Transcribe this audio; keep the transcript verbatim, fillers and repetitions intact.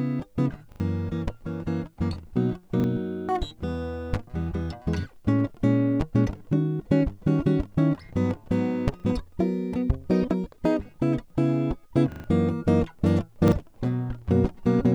(no speech)